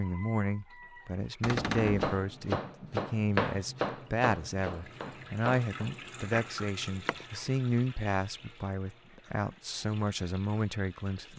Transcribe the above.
in the morning, but as midday approached, it became as bad as ever, and I had the vexation of seeing noon pass by without so much as a momentary glimpse of